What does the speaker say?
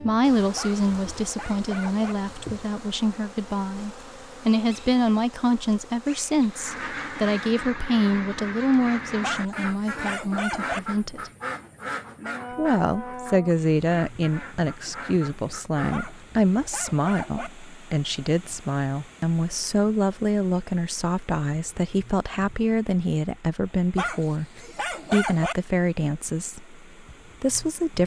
My little Susan was disappointed when I left without wishing her goodbye, and it has been on my conscience ever since that I gave her pain what a little more exertion on my part might have prevented. Well, said Gazeta in unexcusable slang, I must smile. And she did smile, and with so lovely a look in her soft eyes that he felt happier than he had ever been before, even at the fairy dances. This was a different